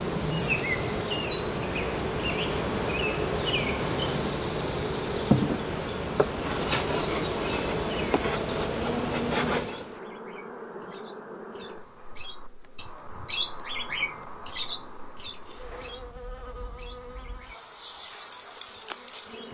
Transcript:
(no speech)